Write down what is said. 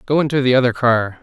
Go into the other car.